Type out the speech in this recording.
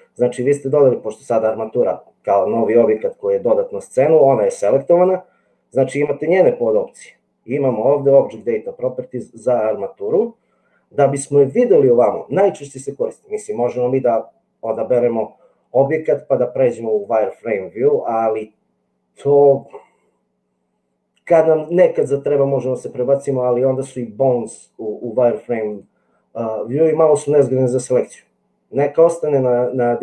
Znači, vi ste dodali, pošto sada armatura kao novi objekat koji je dodat na scenu, ona je selektovana, znači imate njene podopcije. Imamo ovde Object Data Properties za armaturu. Da bismo je videli ovamo, najčešće se koristi. Mislim, možemo mi da odaberemo objekat pa da pređemo u wireframe view, ali to kad nam nekad zatreba možemo se prebacimo, ali onda su i bones u wireframe view i malo su nezgodne za selekciju. Neka ostane na